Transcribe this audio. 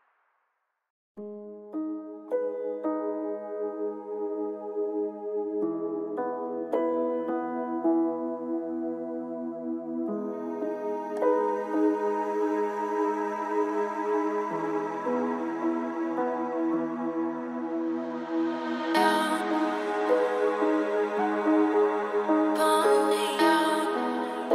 (no speech)